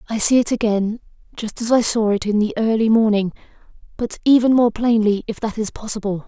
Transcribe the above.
I see it again, just as I saw it in the early morning, but even more plainly if that is possible.